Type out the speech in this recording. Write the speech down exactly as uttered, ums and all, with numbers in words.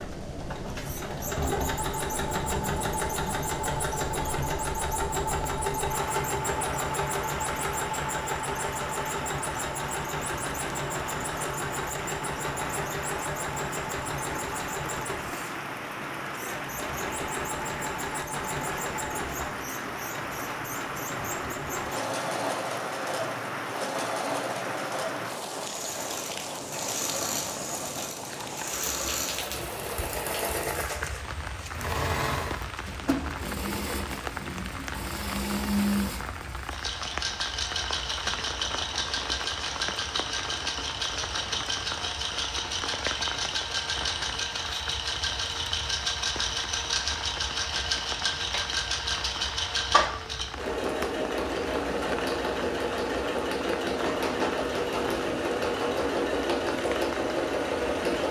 (no speech)